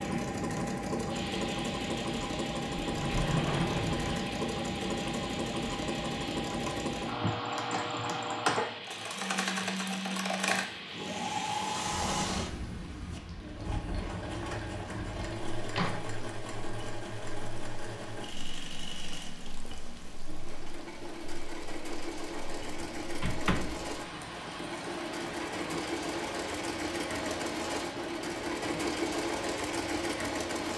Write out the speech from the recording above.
(no speech)